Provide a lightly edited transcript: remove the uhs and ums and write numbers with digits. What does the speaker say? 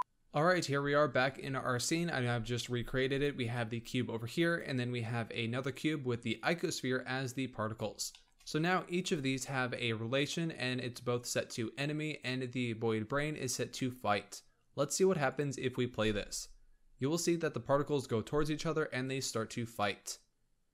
Alright, here we are back in our scene. I have just recreated it. We have the cube over here, and then we have another cube with the icosphere as the particles. So now each of these have a relation, and it's both set to enemy, and the Boyd Brain is set to fight. Let's see what happens if we play this. You will see that the particles go towards each other and they start to fight.